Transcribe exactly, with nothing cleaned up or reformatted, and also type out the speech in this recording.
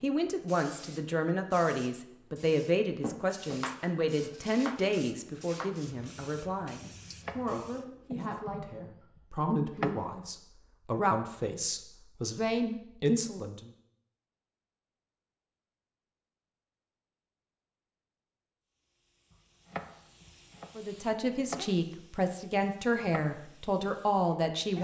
He went at once to the German authorities, but they evaded his questions and waited ten days before giving him a reply. Moreover, he had light hair, prominent blue eyes, a round face, was vain, insolent, and for the touch of his cheek pressed against her hair told her all that she